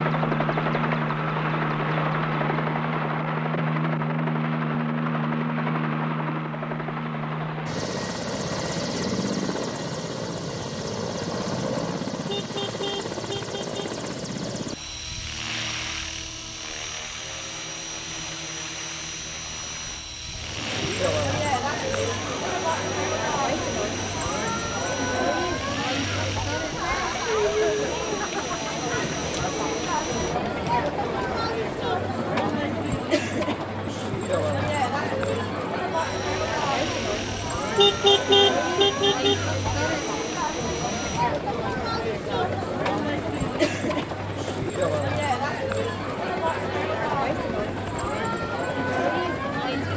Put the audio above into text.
(no speech)